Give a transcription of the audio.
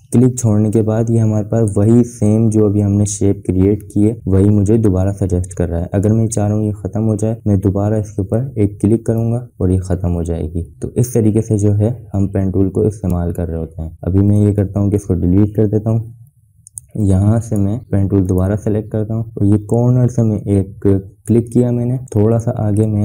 Click छोड़ने के बाद ये हमारे पास वही सेम जो अभी हमने शेप क्रिएट की है वही मुझे दोबारा सजेस्ट कर रहा है। अगर मैं चाह रहा हूँ ये खत्म हो जाए, मैं दोबारा इसके ऊपर एक क्लिक करूंगा और ये खत्म हो जाएगी। तो इस तरीके से जो है हम पेन टूल को इस्तेमाल कर रहे होते हैं। अभी मैं ये करता हूँ कि इसको डिलीट कर देता हूँ। यहाँ से मैं पेन टूल दोबारा सेलेक्ट करता हूँ और ये कॉर्नर से मैं एक क्लिक किया, मैंने थोड़ा सा आगे मैं